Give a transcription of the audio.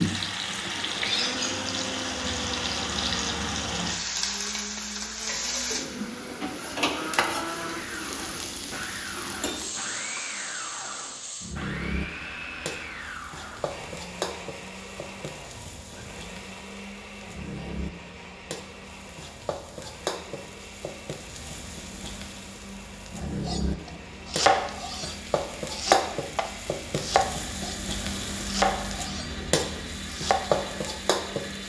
(no speech)